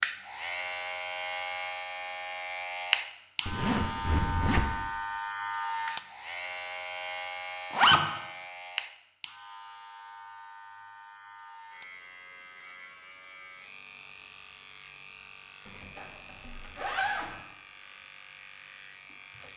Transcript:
(no speech)